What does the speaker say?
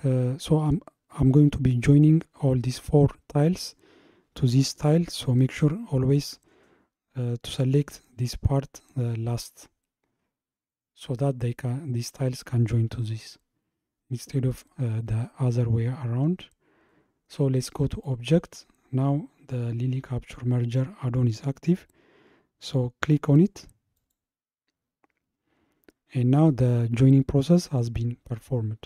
So I'm going to be joining all these 4 tiles to this tile, so make sure always to select this part last, so that these tiles can join to this instead of the other way around. So let's go to object. Now the Lily Capture Merger add-on is active, so click on it, and now the joining process has been performed.